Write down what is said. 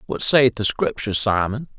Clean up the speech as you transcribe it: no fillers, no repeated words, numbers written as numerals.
What saith the Scripture, Simon?